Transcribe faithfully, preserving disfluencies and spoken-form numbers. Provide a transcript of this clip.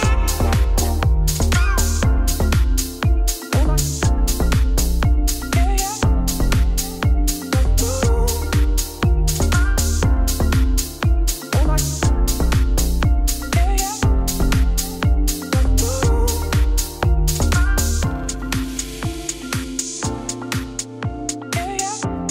(no speech)